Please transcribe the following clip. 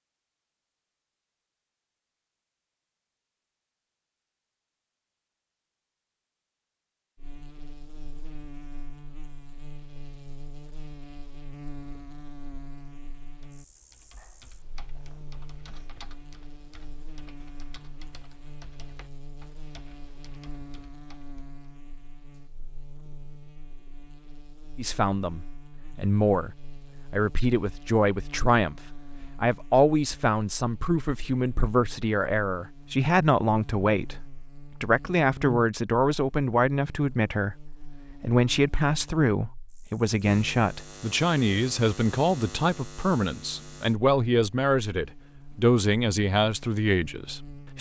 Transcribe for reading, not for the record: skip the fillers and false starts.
He's found them, and more. I repeat it with joy, with triumph. I have always found some proof of human perversity or error. She had not long to wait. Directly afterwards the door was opened wide enough to admit her, and when she had passed through, it was again shut. The Chinese has been called the type of permanence, and well he has merited it, dozing as he has through the ages.